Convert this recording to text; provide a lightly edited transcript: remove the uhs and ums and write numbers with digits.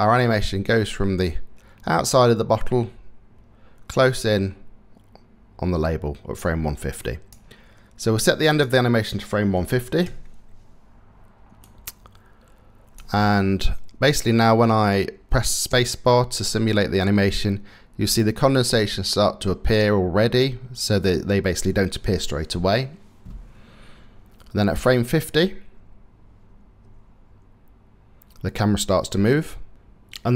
our animation goes from the outside of the bottle close in on the label at frame 150. So we'll set the end of the animation to frame 150, and basically now when I press spacebar to simulate the animation, you see the condensation start to appear already, so that they basically don't appear straight away. And then at frame 50, the camera starts to move.